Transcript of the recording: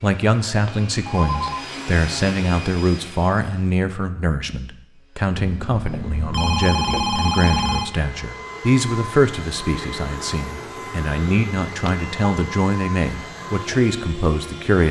Like young sapling sequoias, they are sending out their roots far and near for nourishment, counting confidently on longevity and grandeur of stature. These were the first of the species I had seen, and I need not try to tell the joy they made. What trees composed the curious